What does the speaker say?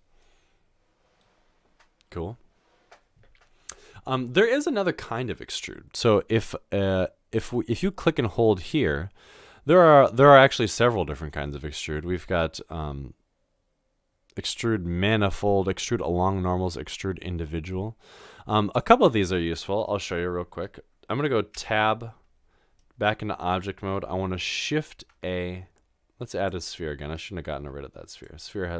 Cool. There is another kind of extrude. So if you click and hold here, there are actually several different kinds of extrude. We've got extrude manifold, extrude along normals, extrude individual. A couple of these are useful. I'll show you real quick. I'm going to go tab back into object mode. I want to shift A. Let's add a sphere again. I shouldn't have gotten rid of that sphere. Sphere